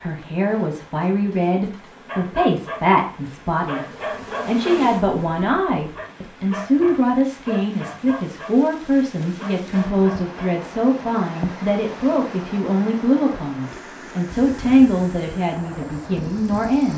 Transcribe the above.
Her hair was fiery red, her face fat and spotty, and she had but one eye, and soon brought a skein as thick as 4 persons, yet composed of thread so fine that it broke if you only blew upon it, and so tangled that it had neither beginning nor end.